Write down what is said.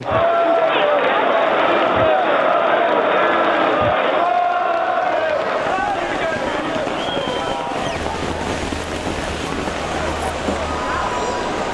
(no speech)